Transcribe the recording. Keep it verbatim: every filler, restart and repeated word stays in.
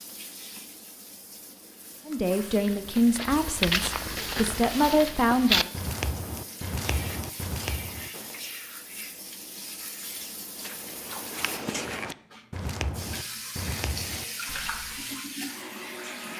One day, during the king's absence, the stepmother found out